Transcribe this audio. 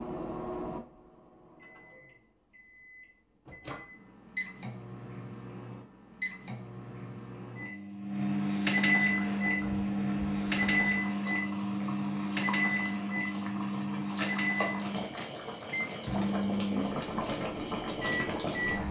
(no speech)